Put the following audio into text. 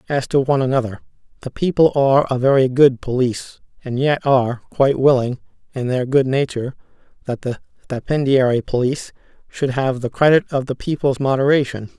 as to one another. The people are a very good police, and yet are quite willing, in their good nature, that the stipendiary police should have the credit of the people's moderation.